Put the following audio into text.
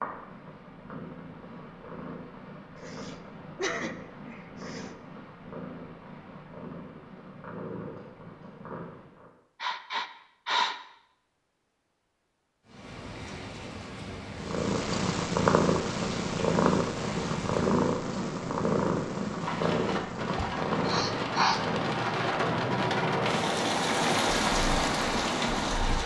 (no speech)